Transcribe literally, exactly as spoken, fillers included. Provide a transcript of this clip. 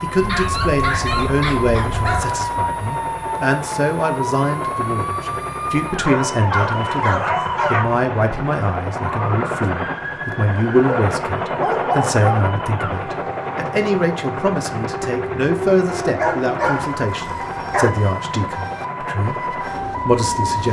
He couldn't explain this in the only way which would have satisfied me, and so I resigned the wardenship. The feud between us ended after that, with my wiping my eyes like an old fool with my new woolen waistcoat, and saying I would think of it. At any rate, you'll promise me to take no further step without consultation, said the Archdeacon. True? Modestly suggested.